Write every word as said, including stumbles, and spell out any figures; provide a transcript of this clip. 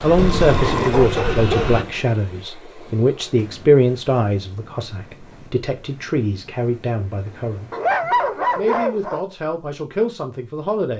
Along the surface of the water floated black shadows, in which the experienced eyes of the Cossack detected trees carried down by the current. "Maybe with God's help I shall kill something for the holiday,"